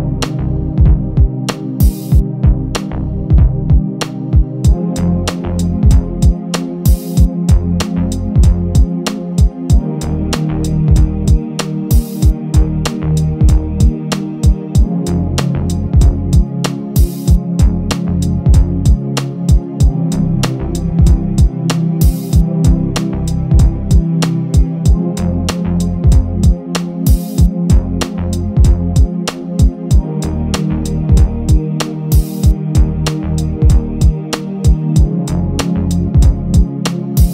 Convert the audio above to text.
(no speech)